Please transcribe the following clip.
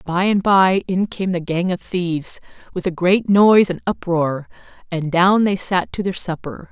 By and by in came the gang of thieves, with a great noise and uproar, and down they sat to their supper.